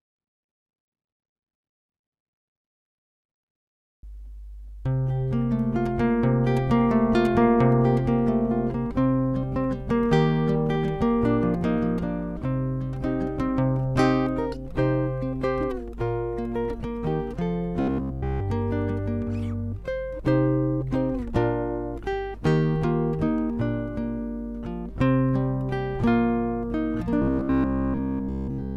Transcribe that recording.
(no speech)